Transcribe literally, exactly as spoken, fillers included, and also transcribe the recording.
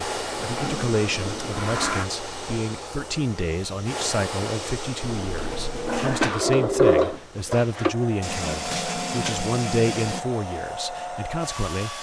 the intercalation of the Mexicans being thirteen days on each cycle of fifty-two years, comes to the same thing as that of the Julian calendar, which is one day in four years, and consequently,